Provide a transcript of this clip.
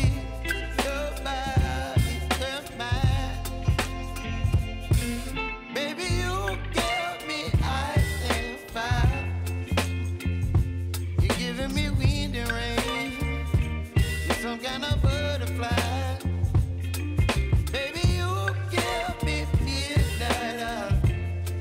(no speech)